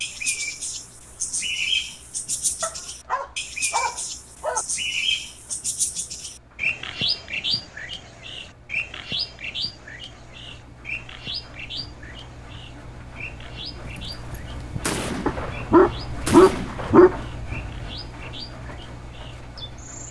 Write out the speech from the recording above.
(no speech)